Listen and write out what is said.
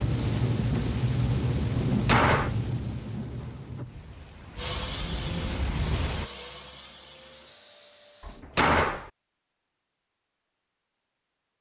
(no speech)